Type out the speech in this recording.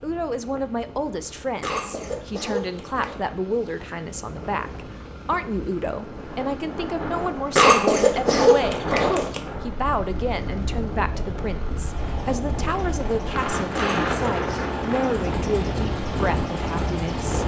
Udo is one of my oldest friends. He turned and clapped that bewildered highness on the back. Aren't you, Udo? And I can think of no one more suitable in every way. He bowed again and turned back to the prince. As the towers of the castle came in sight, Merriwig drew a deep breath of happiness.